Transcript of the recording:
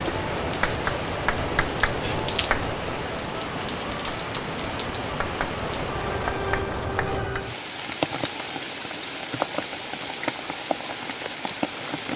(no speech)